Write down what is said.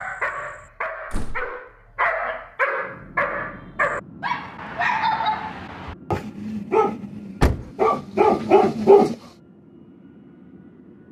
(no speech)